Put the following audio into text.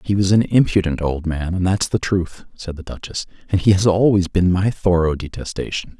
"He was an impudent old man, and that's the truth," said the Duchess, "and he has always been my thorough detestation.